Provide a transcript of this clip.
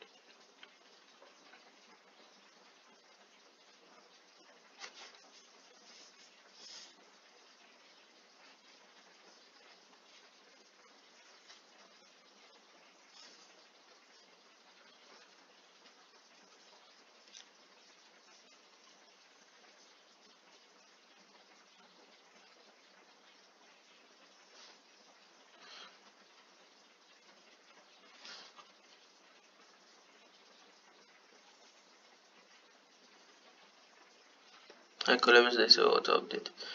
Ecco le prese di sotto update.